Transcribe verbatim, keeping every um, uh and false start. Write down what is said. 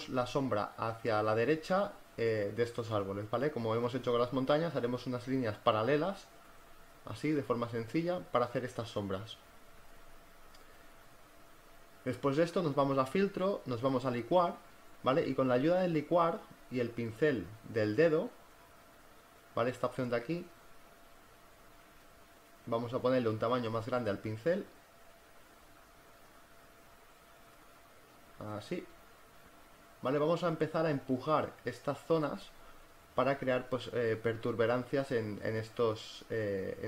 la sombra hacia la derecha eh, de estos árboles, ¿vale? Como hemos hecho con las montañas, haremos unas líneas paralelas, así, de forma sencilla, para hacer estas sombras. Después de esto nos vamos a filtro, nos vamos a licuar, ¿vale? Y con la ayuda del licuar y el pincel del dedo, ¿vale? Esta opción de aquí, vamos a ponerle un tamaño más grande al pincel, así, ¿vale? Vamos a empezar a empujar estas zonas para crear pues, eh, perturberancias en, en, estos, eh,